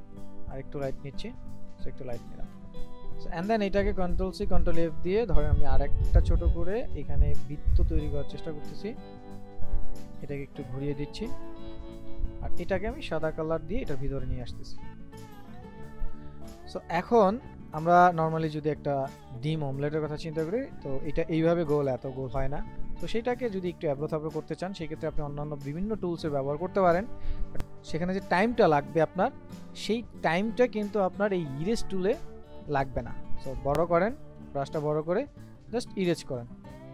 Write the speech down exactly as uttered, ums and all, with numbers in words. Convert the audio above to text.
আর একটু লাইট নিচ্ছি, সো একটু লাইট নিলাম। সো এন্ড দেন এটাকে কন্ট্রোল সি কন্ট্রোল এফ দিয়ে ধরে আমি আরেকটা ছোট করে এখানে বৃত্ত তৈরি করার চেষ্টা করতেছি। এটাকে একটু ঘুরিয়ে দিচ্ছি আর এটাকে আমি সাদা কালার দিয়ে এটা ভিতরে নিয়ে আসতেছি। সো এখন আমরা নরমালি যদি একটা ডিম অমলেটের কথা চিন্তা করি, তো এটা এইভাবে গোল, এত গোল হয় না। তো সেটাকে যদি একটু অ্যাব্রো থাব্রো করতে চান, সেক্ষেত্রে আপনি অন্যান্য বিভিন্ন টুলসের ব্যবহার করতে পারেন। সেখানে যে টাইমটা লাগবে আপনার, সেই টাইমটা কিন্তু আপনার এই ইরেজ টুলে লাগবে না। সো বড় করেন, ব্রাশটা বড় করে জাস্ট ইরেজ করেন।